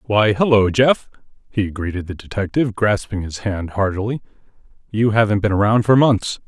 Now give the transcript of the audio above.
"Why, hello, Jeff," he greeted the detective, grasping his hand heartily. "You haven't been around for months."